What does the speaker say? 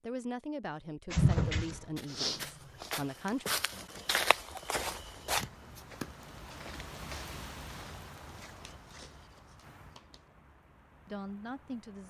There was nothing about him to excite the least uneasiness. On the contrary. Done nothing to this